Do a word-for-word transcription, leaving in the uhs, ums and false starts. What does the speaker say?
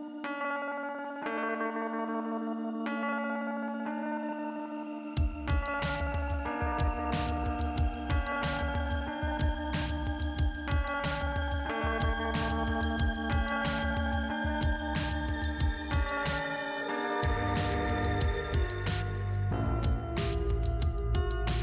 (no speech)